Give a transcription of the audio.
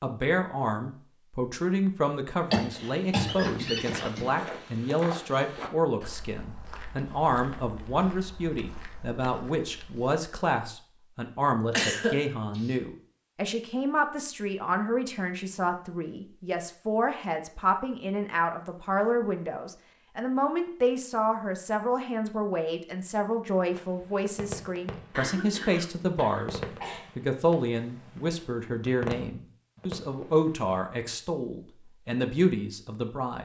A bare arm, protruding from the coverings, lay exposed against a black and yellow striped aurochs skin, an arm of wondrous beauty, about which was clasped an armlet that Gahan knew. As she came up the street on her return, she saw 4 heads popping in and out of the parlor windows, and the moment they saw her several hands were waved and several joyful voices screamed. Pressing his face to the bars, the Gatholian whispered her dear name. Of Ottar extolled, and the beauties of the bride.